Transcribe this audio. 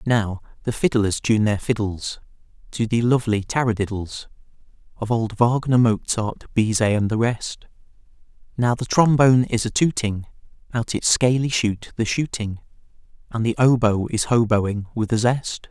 Now the fiddlers tune their fiddles to the lovely taradiddles of old Wagner, Mozart, Bizet and the rest. Now the trombone is a-tooting out its scaly chute the shooting, and the oboe is hoboing with a zest.